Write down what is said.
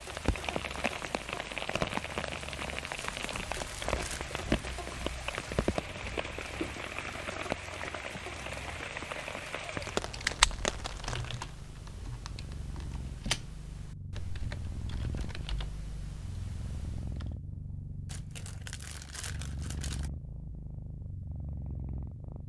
(no speech)